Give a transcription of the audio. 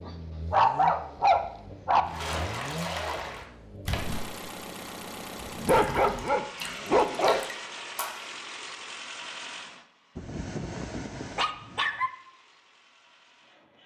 (no speech)